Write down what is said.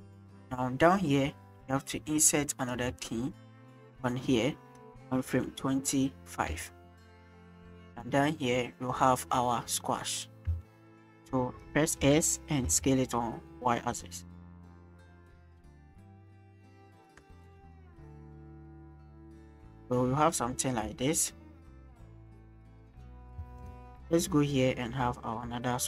Now down here you have to insert another key on here on frame 25, and down here we'll have our squash. So press S and scale it on Y-axis. So we'll have something like this. Let's go here and have our another